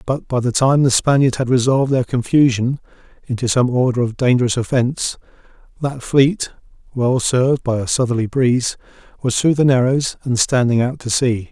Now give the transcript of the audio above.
but by the time the Spaniards had resolved their confusion into some order of dangerous offence, that fleet, well served by a southerly breeze, was through the Narrows and standing out to sea.